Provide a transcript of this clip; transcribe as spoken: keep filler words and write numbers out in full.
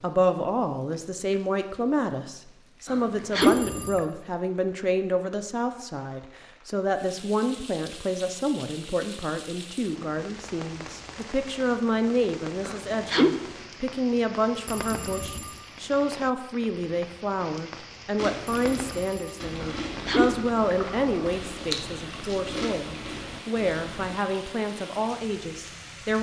Above all is the same white clematis, some of its abundant growth having been trained over the south side, so that this one plant plays a somewhat important part in two garden scenes. The picture of my neighbor, Missus Edgeworth, picking me a bunch from her bush, shows how freely they flower, and what fine standards they make, does well in any waste spaces of poor soil, where, by having plants of all ages,